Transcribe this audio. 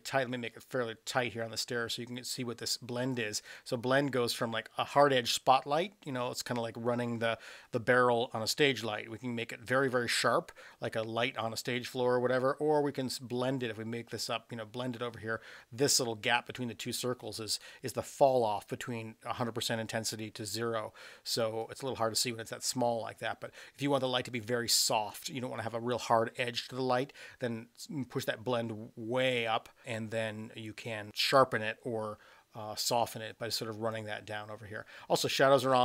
tight. Let me make it fairly tight here on the stairs so you can see what this blend is. So blend goes from like a hard edge spotlight, you know, it's kind of like running the barrel on a stage light. We can make it very, very sharp, like a light on a stage floor or whatever, or we can blend it. If we make this up, you know, blend it over here, this little gap between the two circles is the fall off between 100% intensity to 0. So it's a little hard to see when it's that small like that. But if you want the light to be very soft, you don't want to have a real hard edge to the light, then push that blend way up, and then you can sharpen it or soften it by sort of running that down over here. Also, shadows are on.